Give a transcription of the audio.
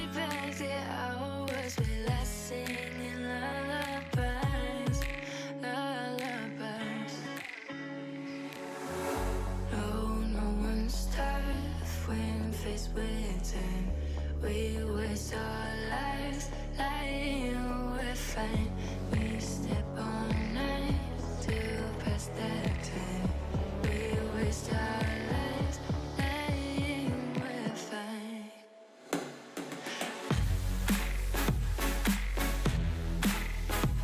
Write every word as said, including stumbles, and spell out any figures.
back the hours we last singing lullabies, lullabies. No, no one's tough when faced with time. We waste our lives lying, we're fine. We step on night to pass that time. We waste our lives lying, we're fine.